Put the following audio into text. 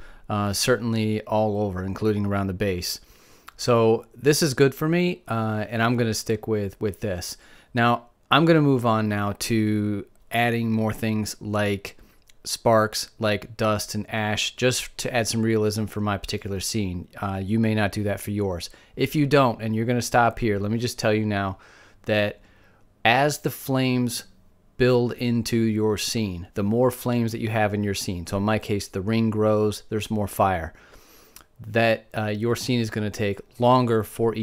certainly all over, including around the base. So this is good for me, and I'm going to stick with this. Now, I'm going to move on now to adding more things like sparks, like dust and ash, just to add some realism for my particular scene. You may not do that for yours. If you don't, and you're going to stop here, let me just tell you now that as the flames build into your scene, the more flames that you have in your scene, so in my case, the ring grows, there's more fire, that your scene is going to take longer for